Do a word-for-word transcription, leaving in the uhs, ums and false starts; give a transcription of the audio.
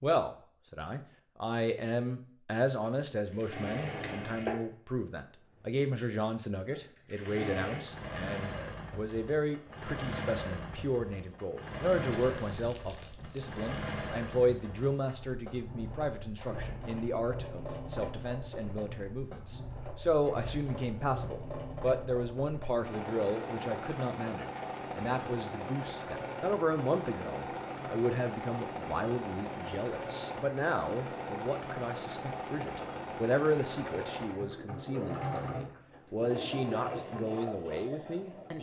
"Well," said I, "I am as honest as most men, and time will prove that." I gave Mr. Johns the nugget. It weighed an ounce, and was a very pretty specimen of pure native gold. In order to work myself up to discipline, I employed the drill master to give me private instruction in the art of self-defense and military movements. So I soon became passable, but there was one part of the drill which I could not manage, and that was the goose step. Not over a month ago, I would have become violently jealous. But now, of what could I suspect Brigitte? Whatever the secret she was concealing from me, was she not going away with me?